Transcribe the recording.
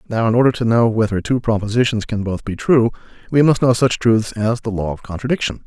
Now, in order to know whether two propositions can both be true, we must know such truths as the law of contradiction.